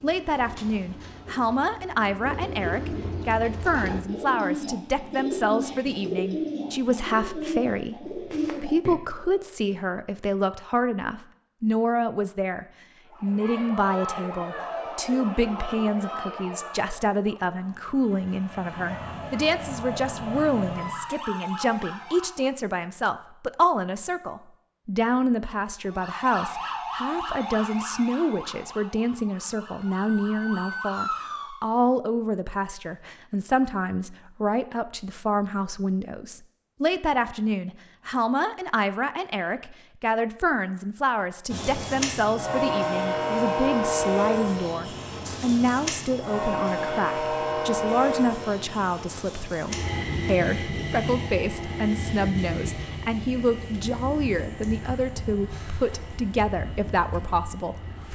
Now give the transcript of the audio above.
Late that afternoon, Helma and Ivra and Eric gathered ferns and flowers to deck themselves for the evening. She was half fairy. People could see her if they looked hard enough. Nora was there, knitting by a table, 2 big pans of cookies just out of the oven cooling in front of her. The dances were just whirling and skipping and jumping, each dancer by himself, but all in a circle. Down in the pasture by the house, half a dozen snow witches were dancing in a circle, now near, now far, all over the pasture, and sometimes right up to the farmhouse windows. Late that afternoon, Helma and Ivra and Eric gathered ferns and flowers to deck themselves for the evening. There was a big sliding door, and now stood open on a crack, just large enough for a child to slip through. Haired, freckled-faced, and snub-nosed, and he looked jollier than the other 2 put together, if that were possible.